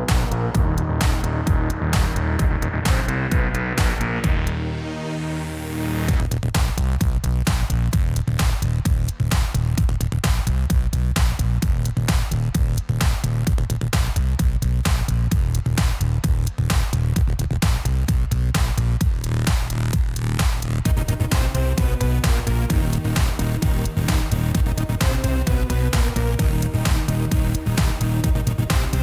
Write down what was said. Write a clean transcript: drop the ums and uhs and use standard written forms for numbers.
(no speech)